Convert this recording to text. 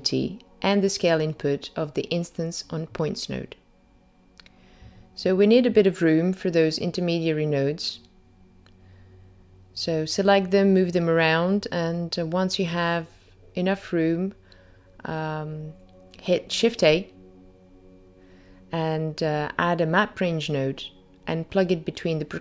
and the scale input of the instance on points node. So we need a bit of room for those intermediary nodes. So select them, move them around, and once you have enough room, hit Shift-A and add a map range node and plug it between the